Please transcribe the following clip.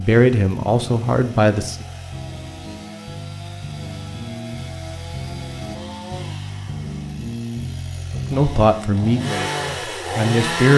buried him also hard by the sea. No thought for meat, and your spirit